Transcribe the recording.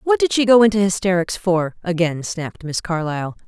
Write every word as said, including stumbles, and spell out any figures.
What did she go into hysterics for? Again, snapped Miss Carlyle.